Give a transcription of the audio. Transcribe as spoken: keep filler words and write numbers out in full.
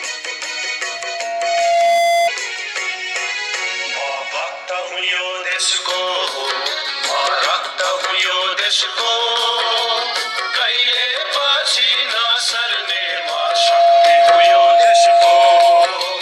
(no speech)